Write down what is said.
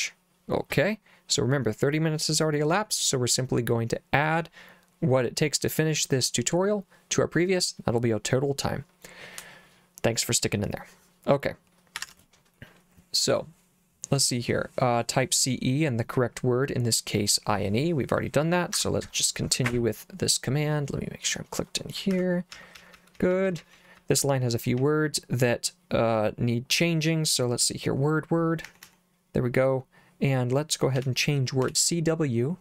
Okay, so remember 30 minutes has already elapsed, so we're simply going to add what it takes to finish this tutorial to our previous. That'll be our total time. Thanks for sticking in there. Okay, so let's see here. Type CE and the correct word, in this case INE. We've already done that, so let's just continue with this command. Let me make sure I'm clicked in here. Good. This line has a few words that need changing, so let's see here. Word. There we go. And let's go ahead and change word CW